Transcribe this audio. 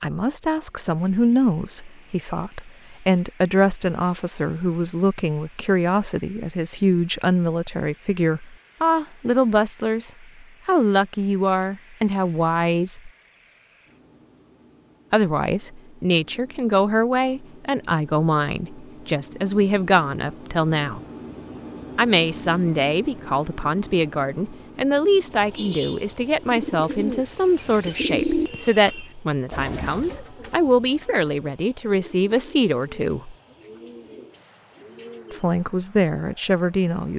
"I must ask someone who knows," he thought, and addressed an officer who was looking with curiosity at his huge, unmilitary figure. "Ah, little bustlers, how lucky you are, and how wise. Otherwise, nature can go her way, and I go mine, just as we have gone up till now. I may some day be called upon to be a garden, and the least I can do is to get myself into some sort of shape, so that, when the time comes, I will be fairly ready to receive a seed or two." Flink was there at Shevardino,